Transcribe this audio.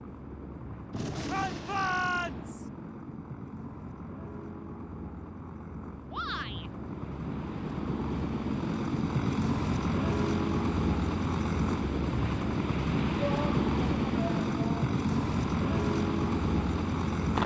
Advance! Why?